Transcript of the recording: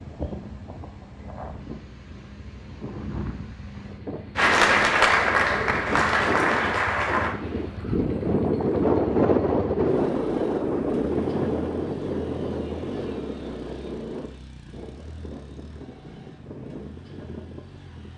(no speech)